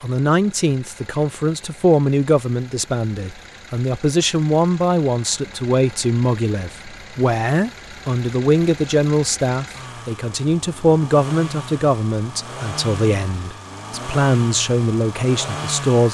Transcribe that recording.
On the 19th, the conference to form a new government disbanded, and the opposition one by one slipped away to Mogilev, where, under the wing of the General Staff, they continued to form government after government until the end. Its plans showing the location of the stores